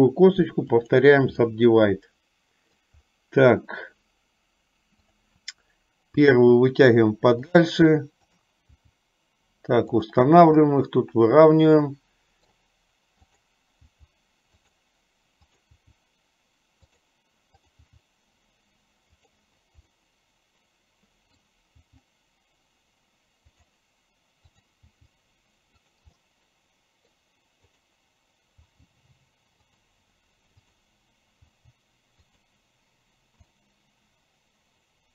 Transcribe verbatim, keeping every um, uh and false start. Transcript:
косточку повторяем subdivide. Так. Первую вытягиваем подальше. Так, устанавливаем их. Тут выравниваем.